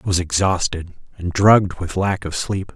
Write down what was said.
was exhausted and drugged with lack of sleep.